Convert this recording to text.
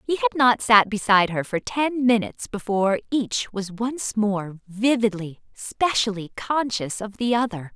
He had not sat beside her for 10 minutes before each was once more vividly, specially conscious of the other.